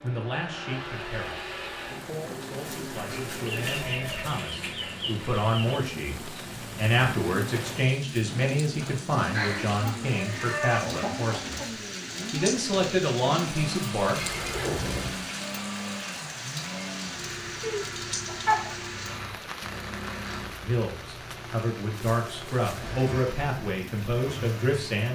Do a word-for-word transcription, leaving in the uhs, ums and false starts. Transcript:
When the last sheep had perished, Paul sold his license to a man named Thomas, who put on more sheep, and afterwards exchanged as many as he could find with John King for cattle and horses. He then selected a long piece of bark hills covered with dark scrub over a pathway composed of drift sand